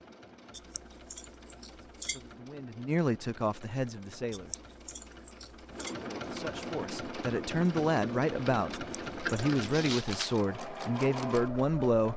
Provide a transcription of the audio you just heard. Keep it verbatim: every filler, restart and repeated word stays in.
so that the wind nearly took off the heads of the sailors. With such force that it turned the lad right about, but he was ready with his sword, and gave the bird one blow